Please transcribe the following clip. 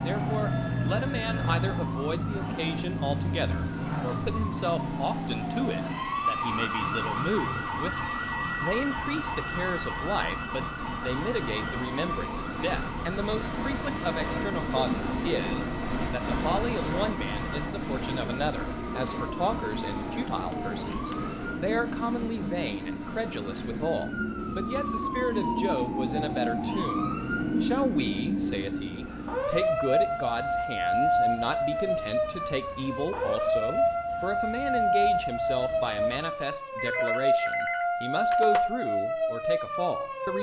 Therefore, let a man either avoid the occasion altogether, or put himself often to it, that he may be little moved with it. They increase the cares of life, but they mitigate the remembrance of death. And the most frequent of external causes is, that the folly of one man is the fortune of another. As for talkers and futile persons, they are commonly vain and credulous withal. But yet the spirit of Job was in a better tune. Shall we, saith he, take good at God's hands, and not be content to take evil also? For if a man engage himself by a manifest declaration, he must go through or take a fall.